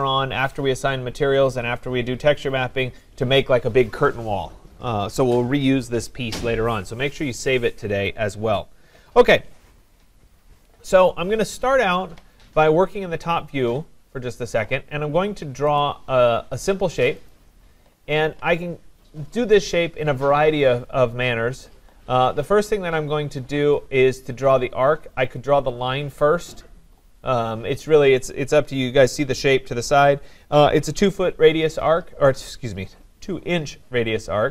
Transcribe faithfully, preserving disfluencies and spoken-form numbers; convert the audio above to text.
on after we assign materials and after we do texture mapping to make like a big curtain wall. Uh, so we'll reuse this piece later on. So make sure you save it today as well. Okay, so I'm going to start out by working in the top view for just a second, and I'm going to draw a, a simple shape. And I can do this shape in a variety of, of manners. Uh, the first thing that I'm going to do is to draw the arc. I could draw the line first. Um, it's really, it's, it's up to you. You guys see the shape to the side. Uh, it's a two foot radius arc, or excuse me, two inch radius arc.